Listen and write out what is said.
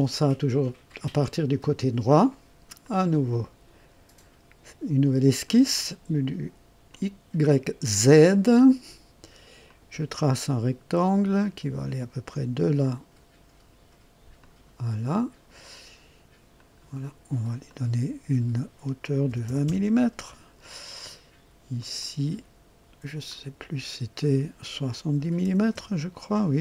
Ça toujours à partir du côté droit, à nouveau une nouvelle esquisse, du YZ, je trace un rectangle qui va aller à peu près de là à là. Voilà, on va lui donner une hauteur de 20 mm. Ici, je ne sais plus, c'était 70 mm, je crois, oui.